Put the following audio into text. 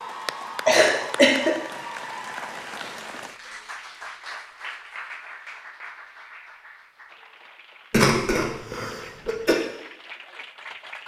(no speech)